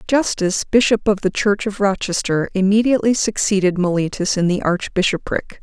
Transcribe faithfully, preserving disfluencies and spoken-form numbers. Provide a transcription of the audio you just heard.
Justus, Bishop of the Church of Rochester, immediately succeeded Mellitus in the archbishopric.